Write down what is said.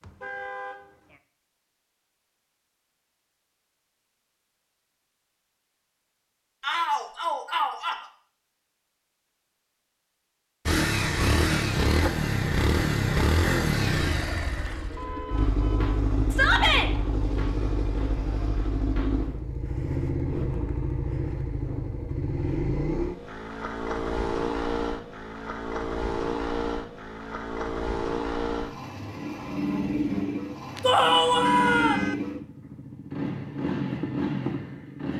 (no speech)